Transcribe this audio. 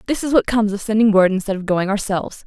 This is what comes of sending word instead of going ourselves.